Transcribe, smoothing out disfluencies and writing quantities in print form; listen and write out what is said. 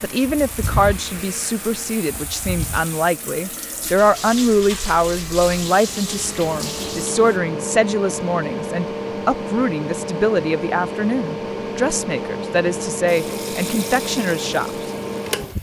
But even if the cards should be superseded, which seems unlikely, there are unruly powers blowing life into storm, disordering sedulous mornings, and uprooting the stability of the afternoon. Dressmakers, that is to say, and confectioners' shops,